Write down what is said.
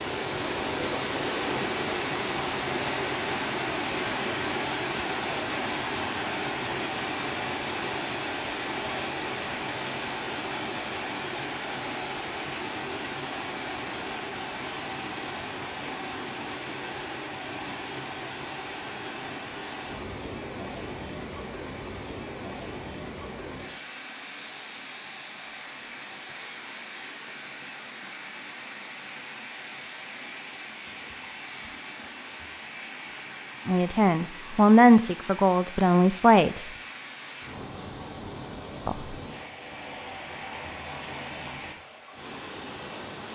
We attend, while none seek for gold, but only slaves.